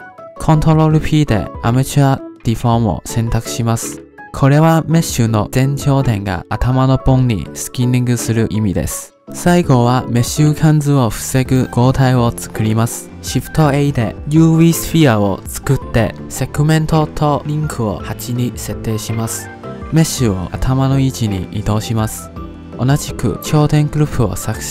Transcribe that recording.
コントロール P でアマチュアディフォームを選択します。これはメッシュの前頂点が頭のボンにスキニングする意味です。最後はメッシュ感図を防ぐ合体を作ります。Shift A で UV スフィアを作ってセグメントとリンクを8に設定します。メッシュを頭の位置に移動します。同じく頂点グループを作成